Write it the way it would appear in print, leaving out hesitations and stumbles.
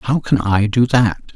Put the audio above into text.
How can I do that?